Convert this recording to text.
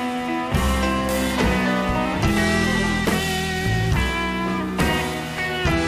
(no speech)